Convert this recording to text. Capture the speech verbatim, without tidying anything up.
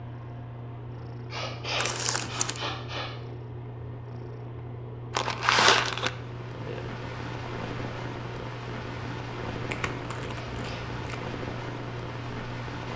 (no speech)